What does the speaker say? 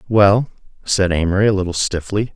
"Well," said Amory a little stiffly,